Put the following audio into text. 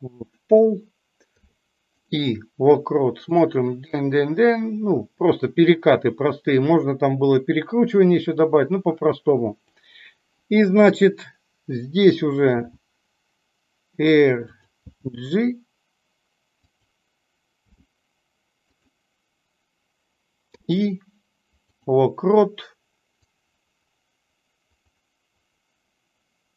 в пол и локрот. Смотрим, ну, просто перекаты простые. Можно там было перекручивание еще добавить, ну, по-простому. И, значит, здесь уже RG. И локрот